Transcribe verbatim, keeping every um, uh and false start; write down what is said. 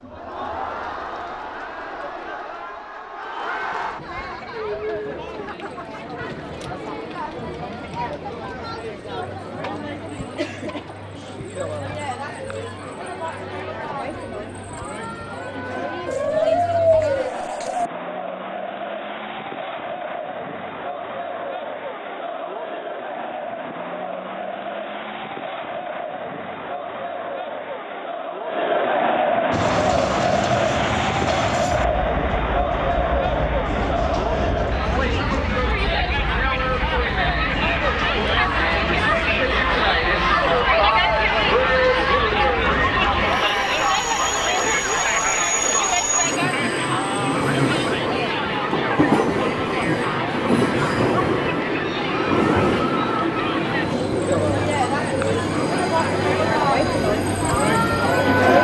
(no speech)